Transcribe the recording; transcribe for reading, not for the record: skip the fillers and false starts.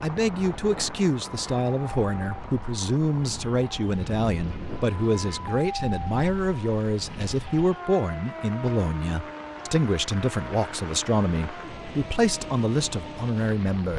I beg you to excuse the style of a foreigner who presumes to write you in Italian, but who is as great an admirer of yours as if he were born in Bologna. Distinguished in different walks of astronomy, be placed on the list of honorary members